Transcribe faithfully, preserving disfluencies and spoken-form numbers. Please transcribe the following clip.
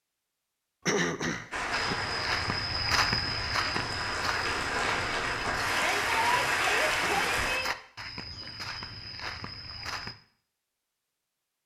(no speech)